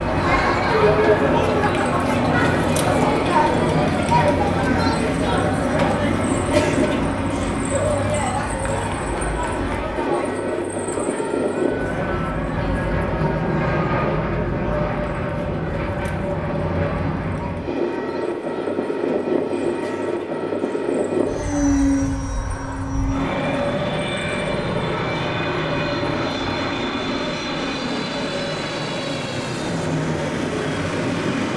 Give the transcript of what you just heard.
(no speech)